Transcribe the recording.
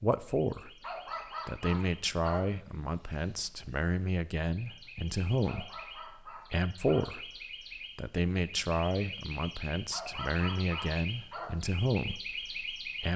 What for? That they may try a month hence to marry me again, and to whom? And for? That they may try a month hence to marry me again, and to whom?